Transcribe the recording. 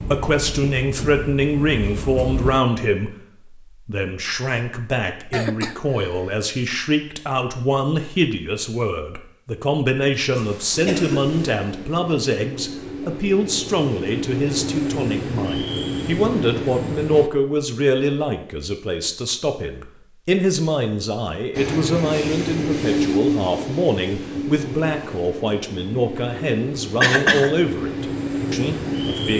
A questioning, threatening ring formed round him, then shrank back in recoil as he shrieked out one hideous word. The combination of sentiment and plover's eggs appealed strongly to his Teutonic mind. He wondered what Minorca was really like as a place to stop in. In his mind's eye it was an island in perpetual half-mourning, with black or white Minorca hens running all over it, of being